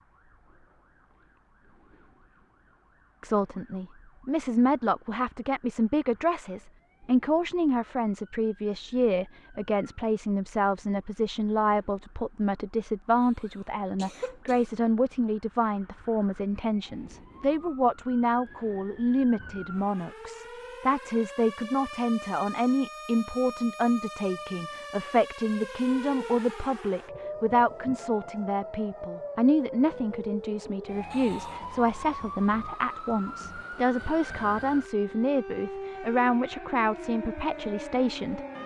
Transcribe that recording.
Exultantly, Mrs. Medlock will have to get me some bigger dresses. In cautioning her friends the previous year against placing themselves in a position liable to put them at a disadvantage with Eleanor, Grace had unwittingly divined the former's intentions. They were what we now call limited monarchs. That is, they could not enter on any important undertaking affecting the kingdom or the public without consulting their people. I knew that nothing could induce me to refuse, so I settled the matter at once. There was a postcard and souvenir booth, around which a crowd seemed perpetually stationed.